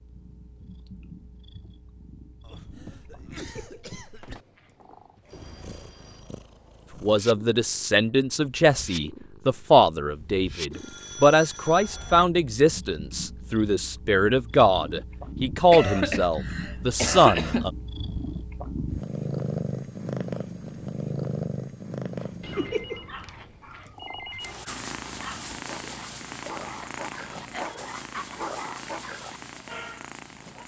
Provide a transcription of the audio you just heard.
Was of the descendants of Jesse, the father of David. But as Christ found existence through the Spirit of God, he called himself the Son of